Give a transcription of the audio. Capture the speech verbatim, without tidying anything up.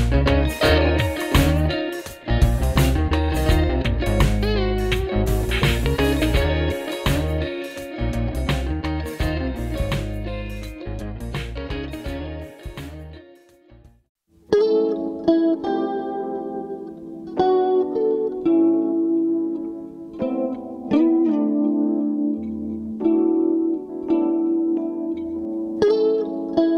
(no speech)